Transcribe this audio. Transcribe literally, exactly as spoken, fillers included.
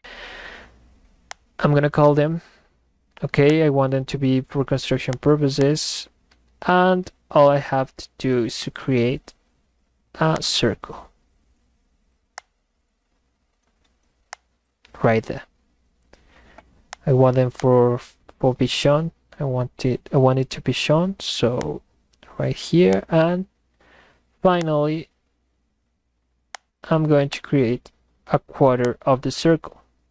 I'm gonna call them. Okay, I want them to be for construction purposes, and all I have to do is to create a circle right there. I want them for for be shown. I want it I want it to be shown, so right here, and finally I'm going to create a quarter of the circle.